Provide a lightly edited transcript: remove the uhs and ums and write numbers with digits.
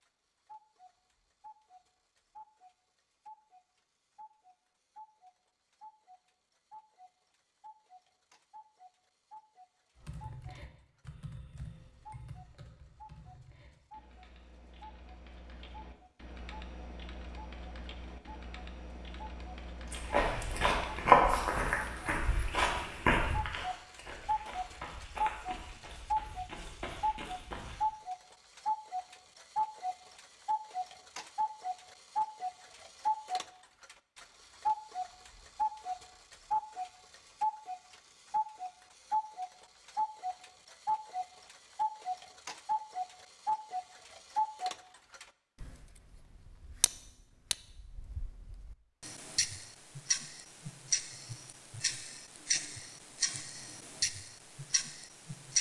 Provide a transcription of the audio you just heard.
(no speech)